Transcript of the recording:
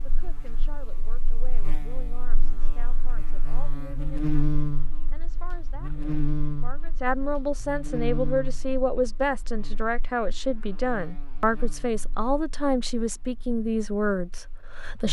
The cook and Charlotte worked away with willing arms and stout hearts at all the living and happy. And as far as that went, Margaret's admirable sense enabled her to see what was best and to direct how it should be done. Margaret's face all the time she was speaking these words. The